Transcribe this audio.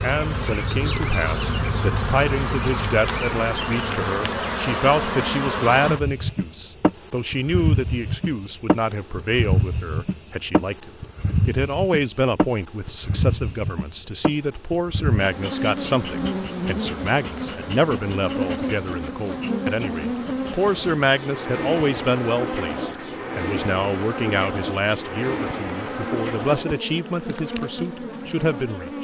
And when it came to pass that tidings of his debts at last reached to her, she felt that she was glad of an excuse, though she knew that the excuse would not have prevailed with her had she liked it. It had always been a point with successive governments to see that poor Sir Magnus got something, and Sir Magnus had never been left altogether in the cold. At any rate, poor Sir Magnus had always been well placed, and was now working out his last year or two before the blessed achievement of his pursuit should have been reached.